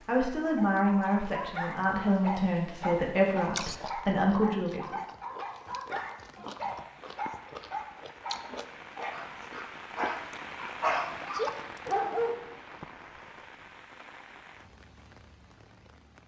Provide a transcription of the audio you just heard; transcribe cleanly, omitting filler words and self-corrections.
I was still admiring my reflection when Aunt Helen returned to say that Everard and Uncle Julius